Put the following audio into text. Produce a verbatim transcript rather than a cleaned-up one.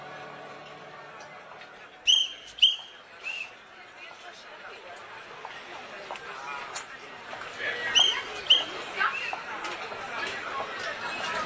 (no speech)